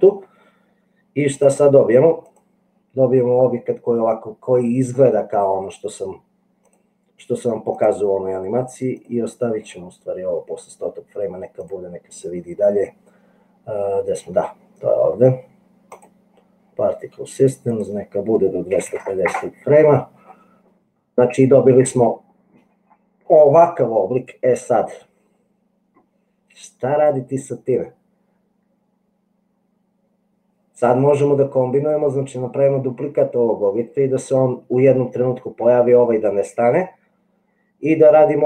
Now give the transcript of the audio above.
tu. I šta sad dobijemo? Dobijemo objekat koji izgleda kao ono što sam vam pokazao u onoj animaciji i ostavit ćemo u stvari ovo posle startup frame-a, neka bude, neka se vidi dalje. Gde smo? Da, to je ovde. Particle Systems, neka bude do 250 frame-a. Znači dobili smo ovakav oblik. Sad, šta raditi sa time? Sad možemo da kombinujemo, znači napravimo duplikat ovog objekta i da se on u jednom trenutku pojavi, ovaj da ne stane i da radimo